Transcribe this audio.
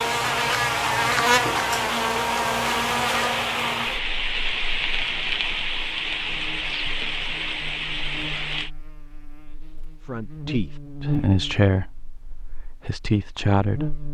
Front teeth. In his chair, his teeth chattered.